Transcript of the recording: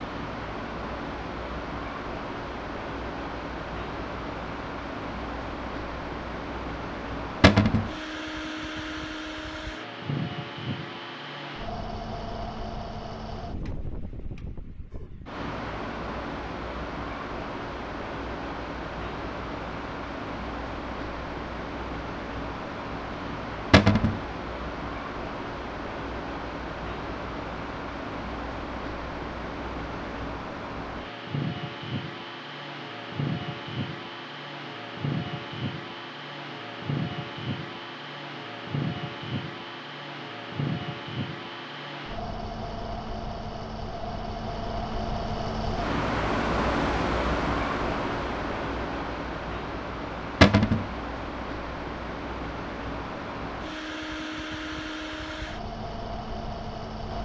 (no speech)